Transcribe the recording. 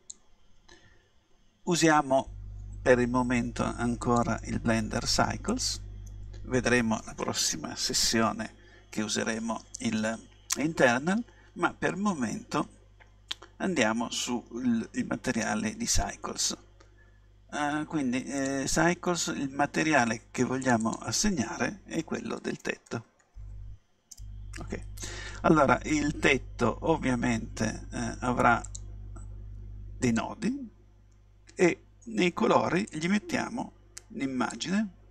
Usiamo per il momento ancora il Blender Cycles, vedremo la prossima sessione che useremo il internal, ma per il momento andiamo sul materiale di Cycles. Quindi Cycles, il materiale che vogliamo assegnare è quello del tetto. Ok, allora il tetto ovviamente avrà dei nodi e nei colori gli mettiamo un'immagine